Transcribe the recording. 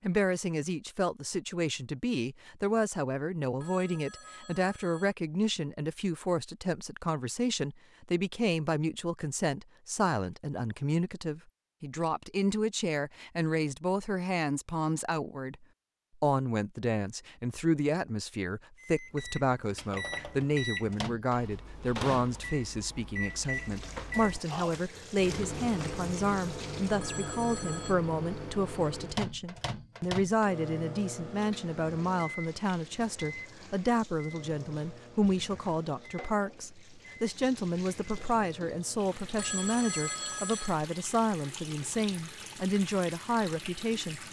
Embarrassing as each felt the situation to be, there was, however, no avoiding it, and after a recognition and a few forced attempts at conversation, they became, by mutual consent, silent and uncommunicative. He dropped into a chair and raised both her hands, palms outward. On went the dance, and through the atmosphere, thick with tobacco smoke, the native women were guided, their bronzed faces speaking excitement. Marston, however, laid his hand upon his arm, and thus recalled him for a moment to a forced attention. There resided in a decent mansion about a mile from the town of Chester a dapper little gentleman whom we shall call Dr. Parks. This gentleman was the proprietor and sole professional manager of a private asylum for the insane, and enjoyed a high reputation